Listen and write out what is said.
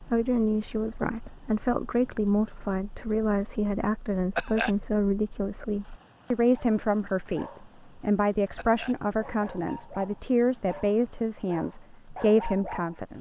Oda knew she was right, and felt greatly mortified to realize he had acted and spoken so ridiculously. She raised him from her feet, and by the expression of her countenance, by the tears that bathed his hands, gave him confidence.